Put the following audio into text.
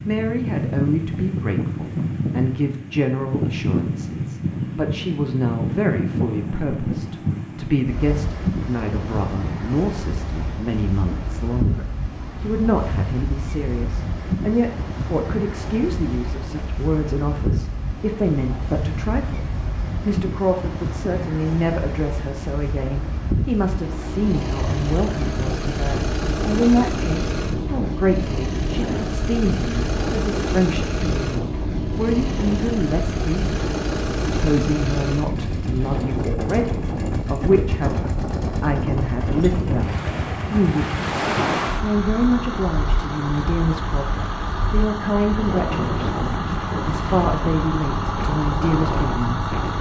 Mary had only to be grateful and give general assurances, but she was now very fully purposed to be the guest of neither brother nor sister many months longer. She would not have him be serious, and yet what could excuse the use of such words and offers if they meant but to trifle? Mr. Crawford would certainly never address her so again. He must have seen how unwelcome it was to her, and in that case, how gratefully she could esteem him as his friendship to her. Were you even less pleased, supposing her not to love you already, of which, however, I can have little doubt, you would. I am very much obliged to you, my dear Miss Crawford, for your kind congratulations, as far as they relate to my dearest William.